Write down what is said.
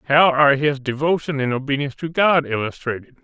How are his devotion and obedience to God illustrated?